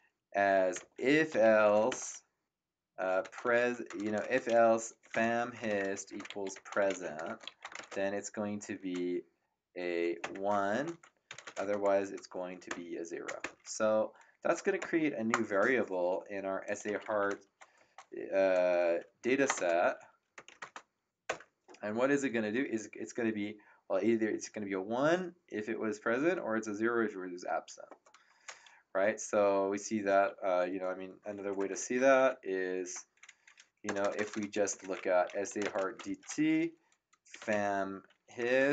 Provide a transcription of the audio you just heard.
as if else if else fam hist equals present, then it's going to be a 1, otherwise it's going to be a 0. So that's going to create a new variable in our SAHeart data set. And what is it going to do? Is it's going to be, well, either it's going to be a 1 if it was present, or it's a 0 if it was absent. Right? So we see that, another way to see that is, if we just look at SAHeart DT, fam hist,